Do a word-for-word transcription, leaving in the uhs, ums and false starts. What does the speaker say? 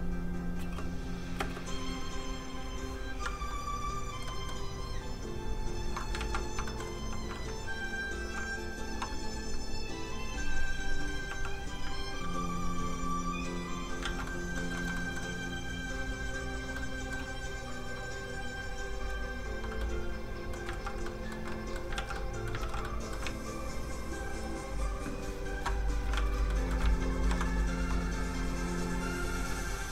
(no speech)